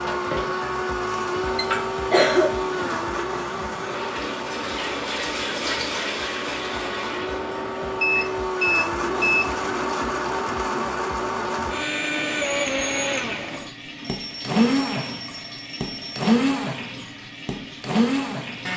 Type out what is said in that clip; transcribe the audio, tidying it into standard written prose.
(no speech)